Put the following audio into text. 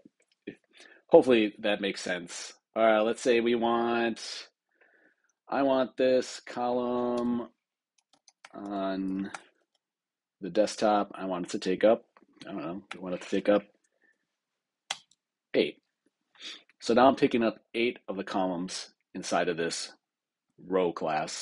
hopefully that makes sense. Let's say I want this column on the desktop. I want it to take up, I want it to take up 8. So now I'm taking up 8 of the columns inside of this row class.